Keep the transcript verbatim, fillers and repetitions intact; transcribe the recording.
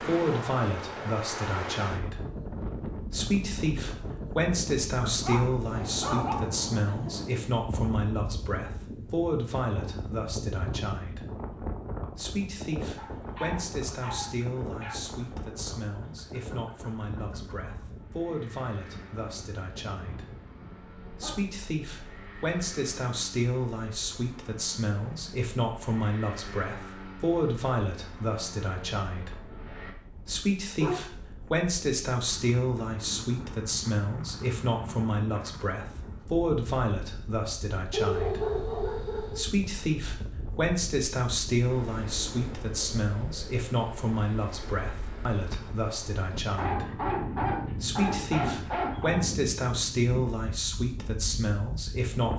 Forward violet, thus did I chide. Sweet thief, whence didst thou steal thy sweet that smells, if not from my love's breath? Forward violet, thus did I chide. Sweet thief, whence didst thou steal thy sweet that smells, if not from my love's breath? Forward violet, thus did I chide. Sweet thief, whence didst thou steal thy sweet that smells, if not from my love's breath? Forward violet, thus did I chide. Sweet thief, whence didst thou steal thy sweet that smells, if not from my love's breath? Forward violet, thus did I chide. Sweet thief, whence didst thou steal thy sweet that smells, if not from my love's breath? Violet, thus did I chide. Sweet thief, whence didst thou steal thy sweet that smells, if not